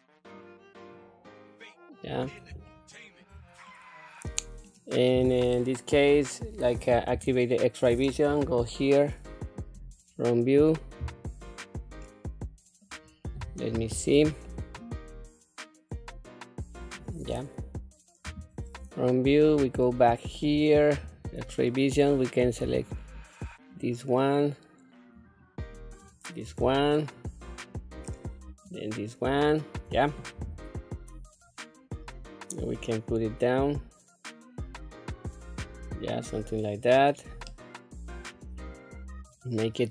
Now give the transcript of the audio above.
Yeah. And in this case, like activate the X-ray vision, go here from view. Let me see. Yeah. From view, we go back here, X-ray vision, we can select this one, then this one, yeah. And we can put it down. Yeah, something like that. Make it